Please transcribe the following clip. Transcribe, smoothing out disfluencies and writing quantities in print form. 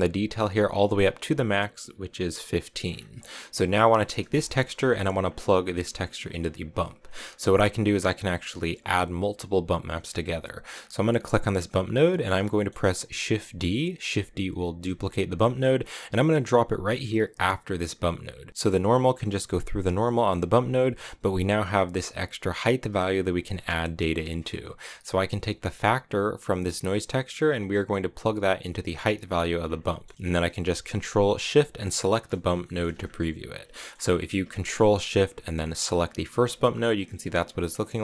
the detail here all the way up to the max, which is 15. So now I want to take this texture and I want to plug this texture into the bump. So what I can do is I can actually add multiple bump maps together. So I'm going to click on this bump node and I'm going to press Shift D. Shift D will duplicate the bump node and I'm going to drop it right here after this bump node. So the normal can just go through the normal on the bump node, but we now have this extra height value that we can add data into. So I can take the factor from this noise texture and we are going to plug that into the height value of the bump. And then I can just Control Shift and select the bump node to preview it. So if you Control Shift and then select the first bump node, you can see that's what it's looking